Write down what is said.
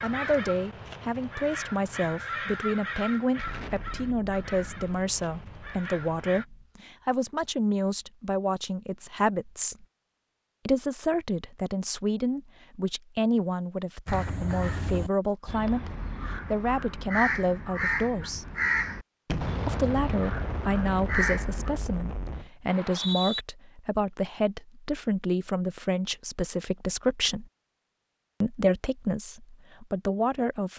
Another day, having placed myself between a penguin Peptinoditis demersa and the water, I was much amused by watching its habits. It is asserted that in Sweden, which anyone would have thought a more favorable climate, the rabbit cannot live out of doors. Of the latter, I now possess a specimen, and it is marked about the head differently from the French specific description. Their thickness, but the water of